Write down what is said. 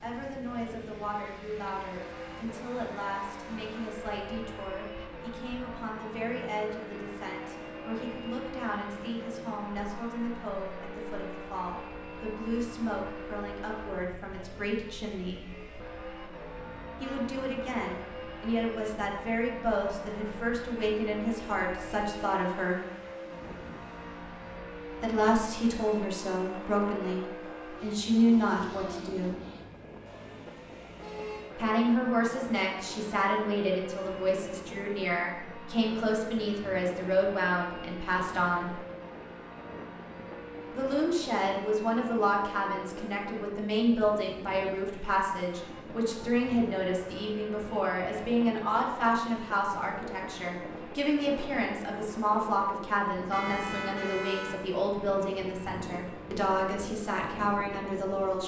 Ever the noise of the water grew louder, until at last, making a slight detour, he came upon the very edge of the descent, where he could look down and see his home nestled in the cove at the foot of the fall, the blue smoke curling upward from its great chimney. He would do it again, and yet it was that very boast that had first awakened in his heart such thought of her. At last he told her so, brokenly, and she knew not what to do. Patting her horse's neck, she sat and waited until the voices drew near, came close beneath her as the road wound, and passed on. The loom shed was one of the log cabins connected with the main building by a roofed passage, which Thring had noticed the evening before as being an odd fashion of house architecture, giving the appearance of a small flock of cabins all nestling under the wings of the old building in the center. The dog, as he sat cowering under the laurel